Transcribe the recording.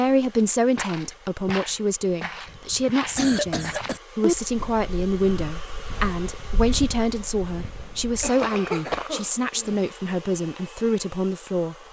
Mary had been so intent upon what she was doing that she had not seen Jane, who was sitting quietly in the window, and, when she turned and saw her, she was so angry she snatched the note from her bosom and threw it upon the floor.